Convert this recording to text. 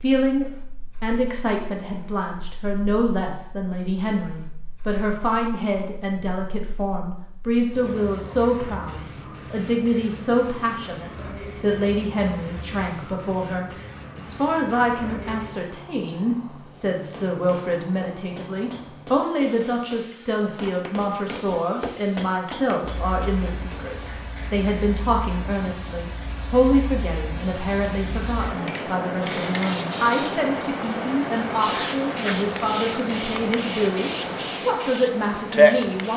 Feeling and excitement had blanched her no less than Lady Henry, but her fine head and delicate form breathed a will so proud, a dignity so passionate, that Lady Henry shrank before her. "As far as I can ascertain," said Sir Wilfrid meditatively, "only the Duchess Delafield Montresor and myself are in the secret." They had been talking earnestly, wholly forgetting and apparently forgotten by the rest of the room. "I sent to Eton and Oxford and his father couldn't pay his bills. What does it matter to me?